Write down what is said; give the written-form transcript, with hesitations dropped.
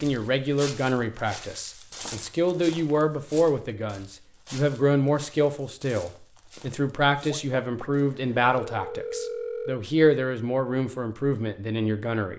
in your regular gunnery practice. And skilled though you were before with the guns, you have grown more skillful still. And through practice you have improved in battle tactics, though here there is more room for improvement than in your gunnery.